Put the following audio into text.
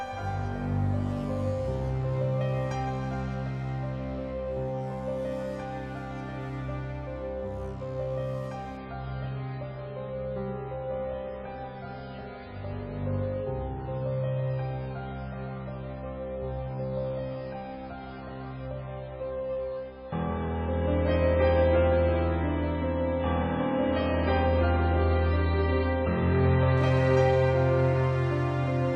(no speech)